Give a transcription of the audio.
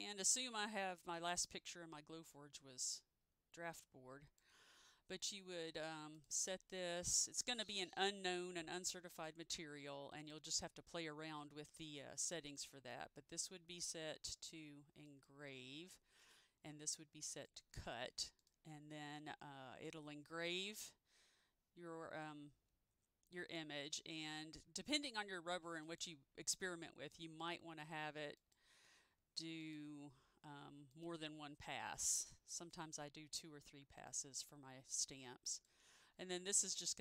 And assume I have my last picture in my Glowforge was draft board. But you would set this, it's going to be an unknown and uncertified material, and you'll just have to play around with the settings for that. But this would be set to engrave, and this would be set to cut, and then it'll engrave your image. And depending on your rubber and what you experiment with, you might want to have it do more than one pass. Sometimes I do 2 or 3 passes for my stamps. And then this is just